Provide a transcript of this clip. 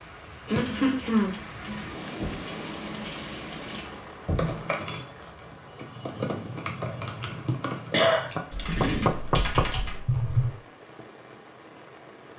(no speech)